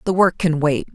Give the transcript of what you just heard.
The work can wait.